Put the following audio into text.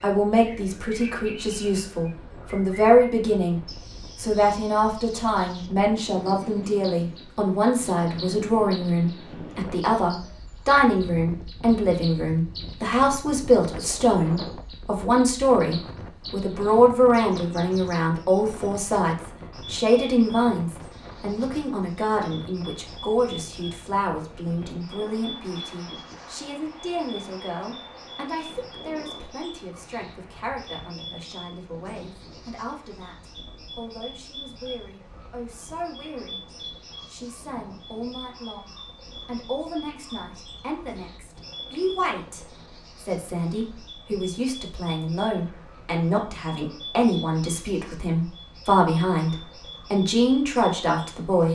I will make these pretty creatures useful from the very beginning, so that in after time men shall love them dearly. On one side was a drawing room, at the other dining room and living room. The house was built of stone, of 1 story, with a broad veranda running around all 4 sides, shaded in vines, and looking on a garden in which gorgeous-hued flowers bloomed in brilliant beauty. She is a dear little girl, and I think there is plenty of strength of character under her shy little ways. And after that, although she was weary, oh so weary, she sang all night long, and all the next night, and the next. "You wait," said Sandy, who was used to playing alone, and not having anyone dispute with him. Far behind, and Jean trudged after the boy.